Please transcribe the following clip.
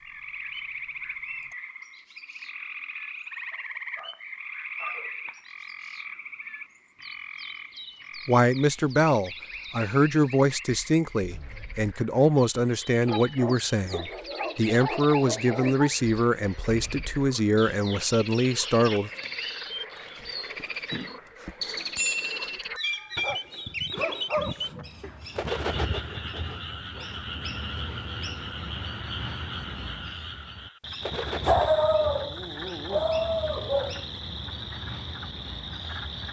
Why, Mr. Bell, I heard your voice distinctly, and could almost understand what you were saying. The Emperor was given the receiver and placed it to his ear and was suddenly startled.